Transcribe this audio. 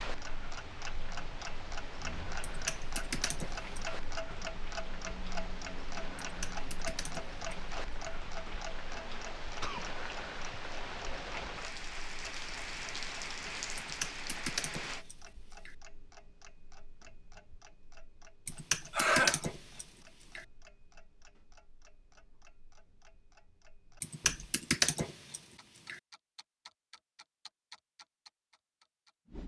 (no speech)